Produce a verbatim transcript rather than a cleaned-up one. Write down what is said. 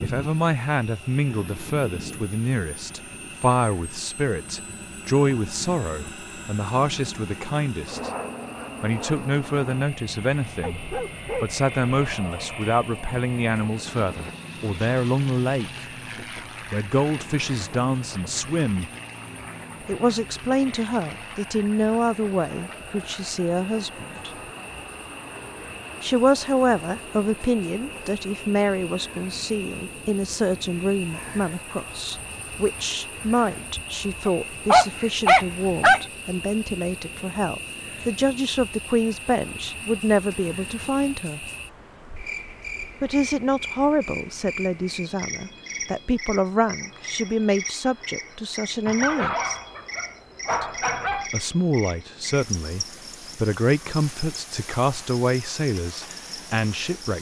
If ever my hand hath mingled the furthest with the nearest, fire with spirit, joy with sorrow, and the harshest with the kindest, and he took no further notice of anything, but sat there motionless without repelling the animals further, or there along the lake, where goldfishes dance and swim. It was explained to her that in no other way could she see her husband. She was, however, of opinion that if Mary was concealed in a certain room at Manor Cross, which might, she thought, be sufficiently warmed and ventilated for health, the judges of the Queen's Bench would never be able to find her. But is it not horrible, said Lady Susanna, that people of rank should be made subject to such an annoyance? A small light, certainly, but a great comfort to cast-away sailors and shipwrecked